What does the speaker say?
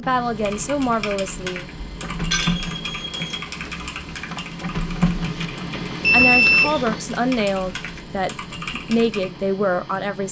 battle again so marvelously. And their hauberks unnailed, that naked they were on every